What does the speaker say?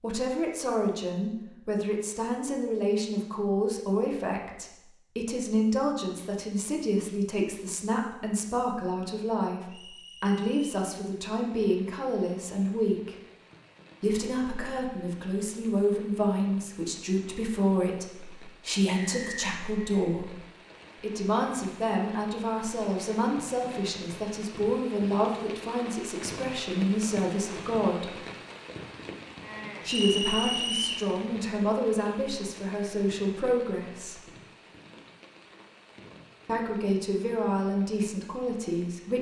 Whatever its origin, whether it stands in the relation of cause or effect, it is an indulgence that insidiously takes the snap and sparkle out of life, and leaves us for the time being colourless and weak. Lifting up a curtain of closely woven vines which drooped before it, she entered the chapel door. It demands of them and of ourselves an unselfishness that is born of a love that finds its expression in the service of God. She was apparently strong, and her mother was ambitious for her social progress. Aggregator virile and decent qualities, which